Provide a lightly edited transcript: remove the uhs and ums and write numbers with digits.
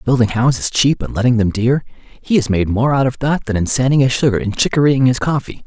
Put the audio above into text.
building houses cheap and letting them dear. He has made more out of that than in sanding his sugar and chicorying his coffee.